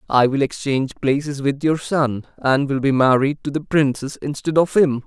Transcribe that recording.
I will exchange places with your son and will be married to the princess instead of him.